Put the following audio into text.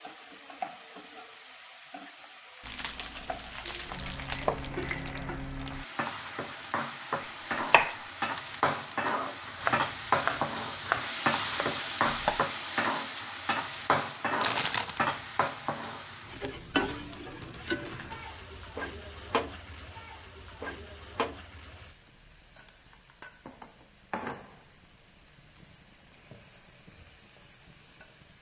(no speech)